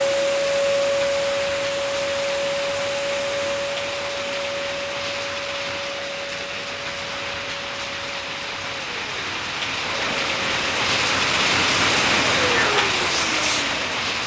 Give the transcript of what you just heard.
(no speech)